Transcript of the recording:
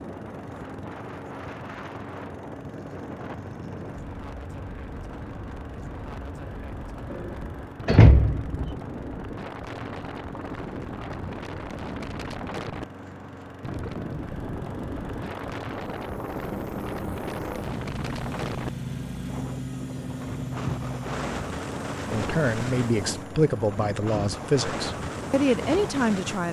Current may be explicable by the laws of physics. Ready at any time to try